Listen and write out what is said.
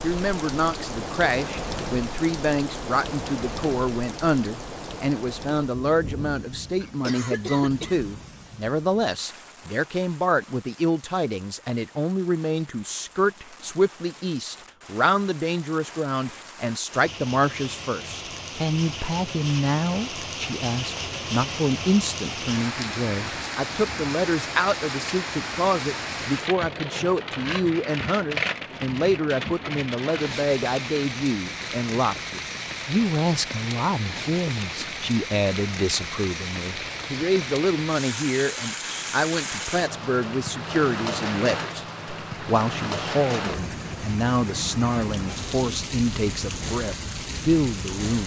You remember Knoxville crash when 3 banks rotten to the core went under, and it was found a large amount of state money had gone too. Nevertheless, there came Bart with the ill tidings, and it only remained to skirt swiftly east, round the dangerous ground, and strike the marshes first. "Can you pack him now?" she asked, not for an instant turning to Joe. "I took the letters out of the secret closet before I could show it to you and Hunter, and later I put them in the leather bag I gave you and locked it." "You ask a lot of things," she added disapprovingly. "He raised a little money here, and I went to Plattsburgh with securities and letters." While she hauled him, and now the snarling, hoarse intakes of breath filled the room,